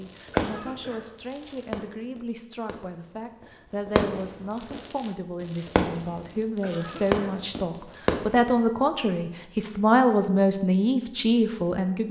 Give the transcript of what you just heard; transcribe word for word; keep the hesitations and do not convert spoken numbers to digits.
Natasha was strangely and agreeably struck by the fact that there was nothing formidable in this man about whom there was so much talk, but that on the contrary, his smile was most naive, cheerful, and good